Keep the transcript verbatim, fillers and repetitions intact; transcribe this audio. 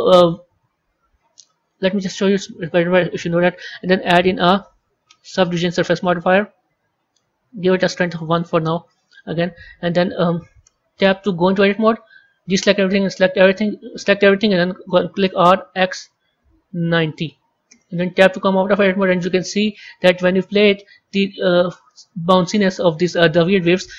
uh, let me just show you. You should know that, and then add in a subdivision surface modifier. Give it a strength of one for now again, and then um, tap to go into edit mode. Deselect everything and select everything. Select everything, and then go and click R X ninety, and then tap to come out of edit mode. And you can see that when you play it, the uh, bounciness of these uh, the weird waves